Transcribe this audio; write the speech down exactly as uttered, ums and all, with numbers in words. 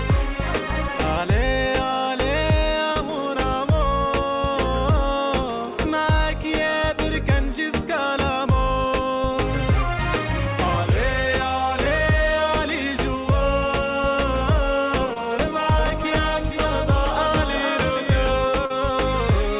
(no speech)